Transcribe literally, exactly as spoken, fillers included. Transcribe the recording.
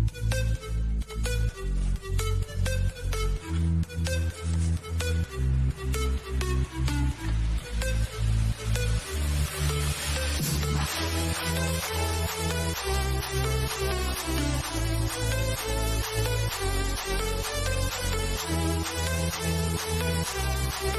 (no speech)